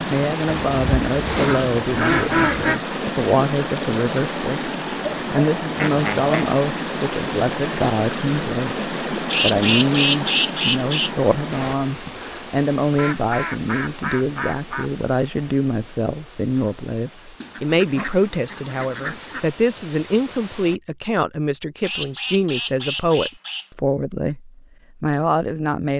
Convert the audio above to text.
May I Ganapag on earth below be my witnesses, that the waters of the river Styx, and this is the most solemn oath which a blessed God can drink, that I mean no sort of harm, and am only advising you to do exactly what I should do myself in your place. It may be protested, however, that this is an incomplete account of Mr. Kipling's genius as a poet. Forwardly, my lot is not made